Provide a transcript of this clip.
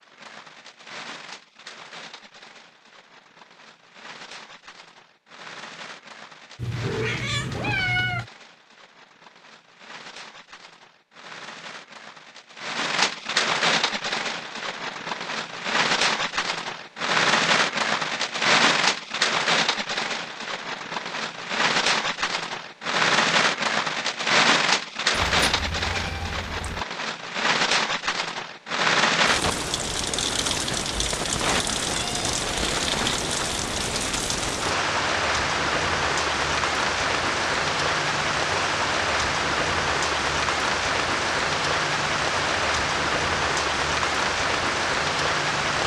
(no speech)